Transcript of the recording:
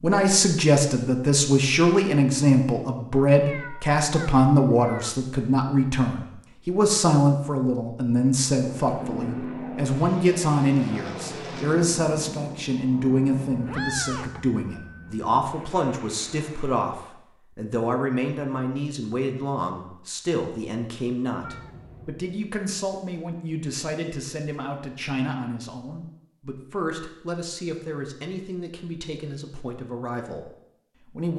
When I suggested that this was surely an example of bread cast upon the waters that could not return, he was silent for a little and then said thoughtfully, "As one gets on in years, there is satisfaction in doing a thing for the sake of doing it." The awful plunge was stiff put off, and though I remained on my knees and waited long, still the end came not. "But did you consult me when you decided to send him out to China on his own?" "But first, let us see if there is anything that can be taken as a point of arrival." When he